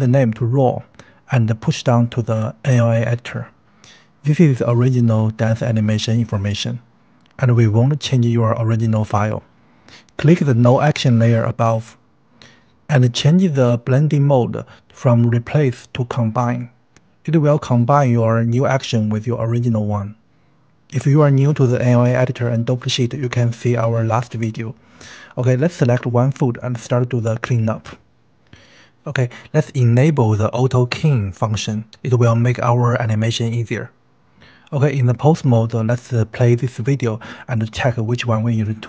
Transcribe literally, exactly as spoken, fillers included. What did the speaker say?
the name to raw and push down to the N L A editor. This is the original dance animation information, and we won't change your original file. Click the No Action layer above, and change the blending mode from Replace to Combine. It will combine your new action with your original one. If you are new to the N L A editor and Doublesheet, you can see our last video. Okay, let's select one foot and start to do the cleanup. Okay, let's enable the Auto Keying function. It will make our animation easier. Okay, in the pose mode, let's play this video and check which one we need to